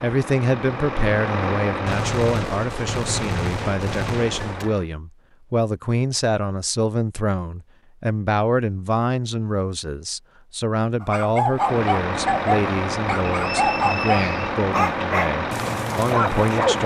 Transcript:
Everything had been prepared in the way of natural and artificial scenery by the decoration of William, while the Queen sat on a sylvan throne, embowered in vines and roses, surrounded by all her courtiers, ladies and lords, in grand golden array. Long and poignant